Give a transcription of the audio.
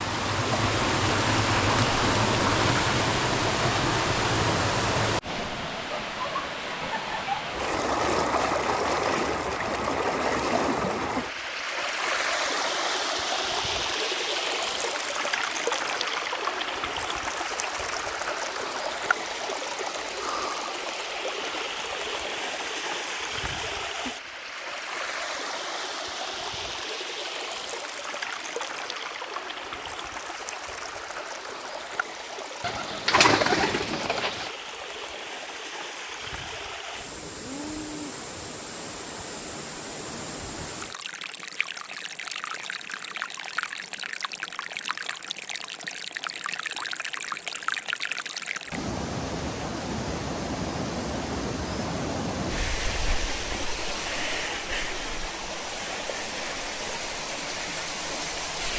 (no speech)